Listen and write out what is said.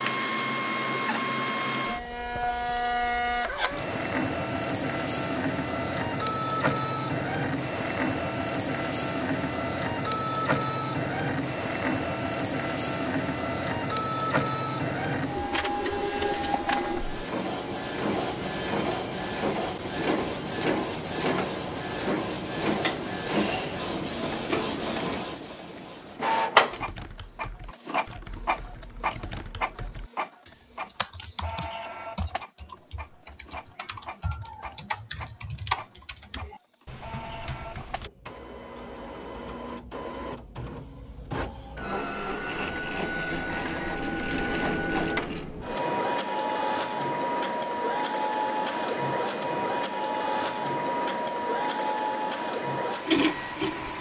(no speech)